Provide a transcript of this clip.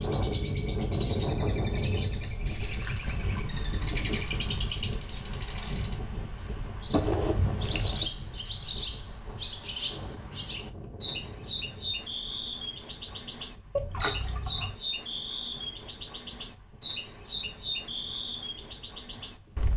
(no speech)